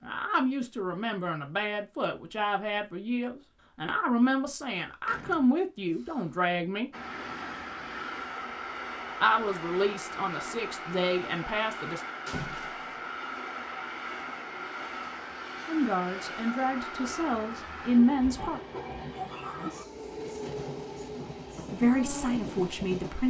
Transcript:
I'm used to remembering a bad foot, which I've had for years, and I remember saying, "I'll come with you, don't drag me." I was released on the 6th day and passed the guards and dragged to cells in Men's Park. The very sight of which made the prince